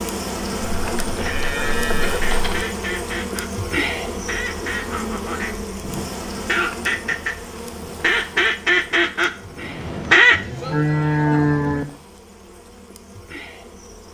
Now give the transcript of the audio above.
(no speech)